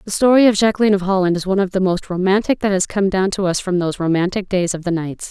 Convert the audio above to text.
The story of Jacqueline of Holland is one of the most romantic that has come down to us from those romantic days of the Knights.